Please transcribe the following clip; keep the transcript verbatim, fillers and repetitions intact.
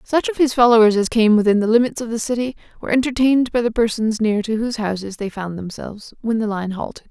Such of his followers as came within the limits of the city were entertained by the persons near to whose houses they found themselves when the line halted.